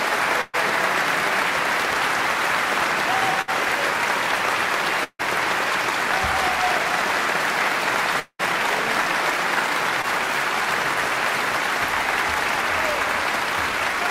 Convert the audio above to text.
(no speech)